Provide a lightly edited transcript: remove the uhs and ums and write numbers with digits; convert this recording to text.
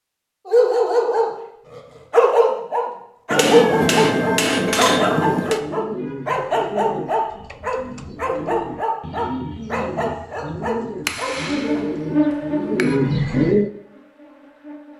(no speech)